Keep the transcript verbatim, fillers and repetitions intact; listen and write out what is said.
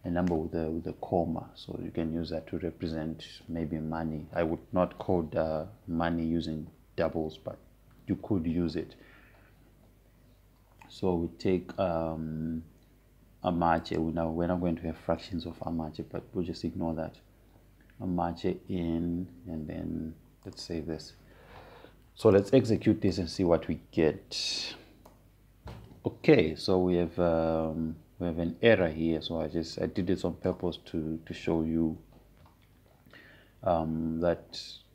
a number with a, with a comma, so you can use that to represent maybe money. I would not code uh, money using doubles, but you could use it. So we take um, Amache. We now, we're not going to have fractions of Amache, but we'll just ignore that. Amache in, and then let's save this. So let's execute this and see what we get. Okay, so we have um, we have an error here. So I just I did this on purpose to to show you um, that